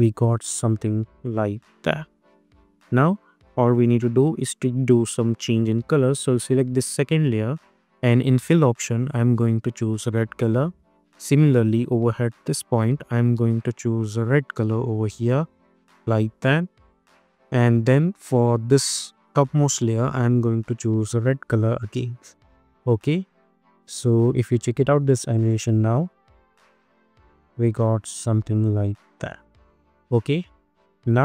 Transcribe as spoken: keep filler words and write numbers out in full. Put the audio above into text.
we got something like that. Now all we need to do is to do some change in color. So select this second layer, and in fill option I'm going to choose red color. Similarly over at this point I'm going to choose a red color over here like that. And then for this topmost layer I'm going to choose a red color again. Okay, so if you check it out, this animation now, we got something like that. Okay, now